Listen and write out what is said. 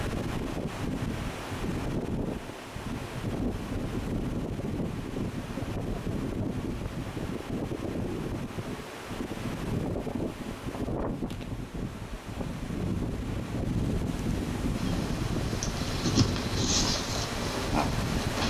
(no speech)